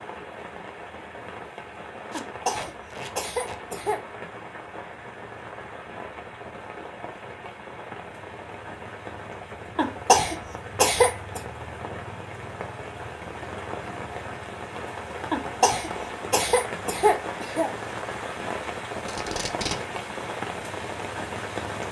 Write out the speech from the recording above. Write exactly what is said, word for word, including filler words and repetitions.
(no speech)